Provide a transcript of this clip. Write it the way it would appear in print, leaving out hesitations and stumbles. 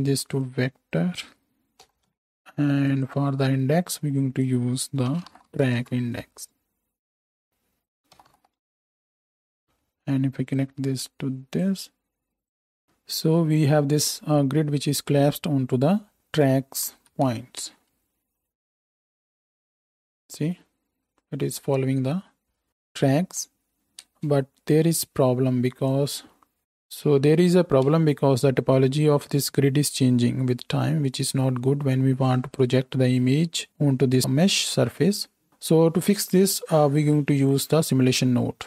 this to vector, and for the index we're going to use the track index. And if I connect this to this, so we have this grid which is collapsed onto the tracks points. See, it is following the tracks, but there is problem because the topology of this grid is changing with time, which is not good when we want to project the image onto this mesh surface. So to fix this, we're going to use the simulation node.